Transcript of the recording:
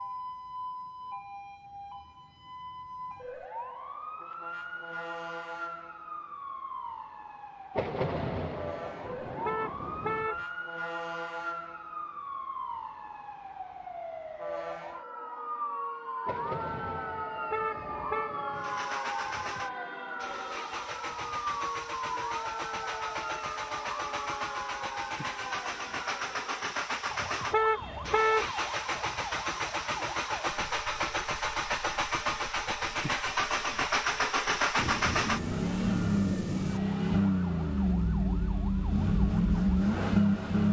(no speech)